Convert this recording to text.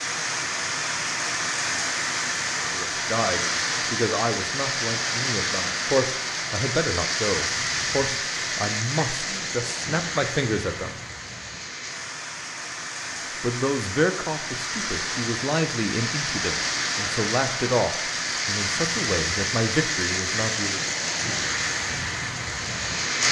Died, because I was not like any of them. Of course, I had better not go. Of course, I must just snap my fingers at them. But those Verkov was stupid. He was lively and impudent, and so laughed it off, and in such a way that my victory was not really...